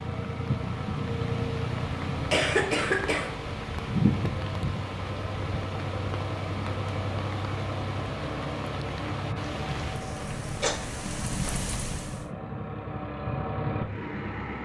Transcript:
(no speech)